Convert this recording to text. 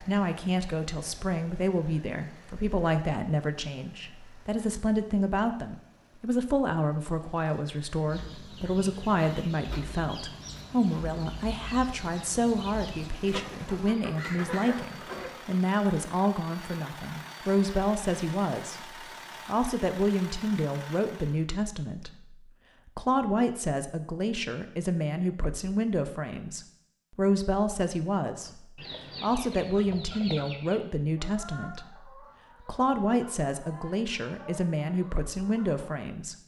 Now I can't go till spring, but they will be there, for people like that never change. That is the splendid thing about them. It was a full hour before quiet was restored, but it was a quiet that might be felt. Oh, Marilla, I have tried so hard to be patient to win Anthony's liking, and now it has all gone for nothing. Rosebell says he was. Also that William Tyndale wrote the New Testament. Claude White says a glacier is a man who puts in window frames. Rosebell says he was. Also that William Tyndale wrote the New Testament. Claude White says a glacier is a man who puts in window frames.